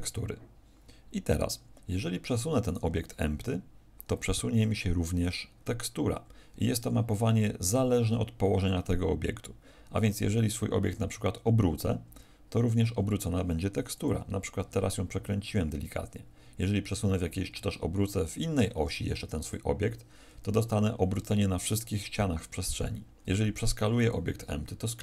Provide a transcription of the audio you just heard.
tekstury. I teraz, jeżeli przesunę ten obiekt empty, to przesunie mi się również tekstura. I jest to mapowanie zależne od położenia tego obiektu. A więc jeżeli swój obiekt na przykład obrócę, to również obrócona będzie tekstura. Na przykład teraz ją przekręciłem delikatnie. Jeżeli przesunę w jakiejś, czy też obrócę w innej osi jeszcze ten swój obiekt, to dostanę obrócenie na wszystkich ścianach w przestrzeni. Jeżeli przeskaluję obiekt empty, to